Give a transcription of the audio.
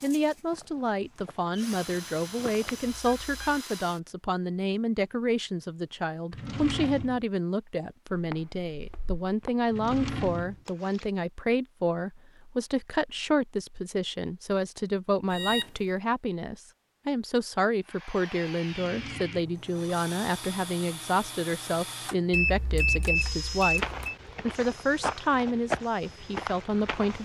In the utmost delight, the fond mother drove away to consult her confidants upon the name and decorations of the child, whom she had not even looked at for many days. The one thing I longed for, the one thing I prayed for, was to cut short this position so as to devote my life to your happiness. I am so sorry for poor dear Lindor, said Lady Juliana, after having exhausted herself in invectives against his wife, and for the first time in his life he felt on the point of